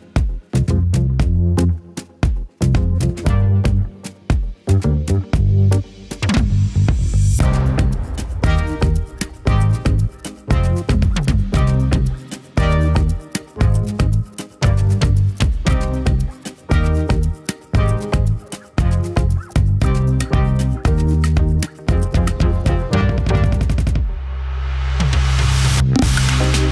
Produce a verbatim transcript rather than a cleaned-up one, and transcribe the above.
(no speech)